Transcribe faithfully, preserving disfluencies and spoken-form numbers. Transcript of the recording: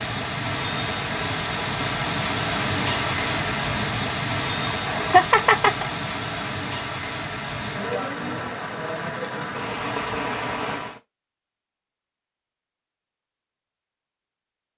(no speech)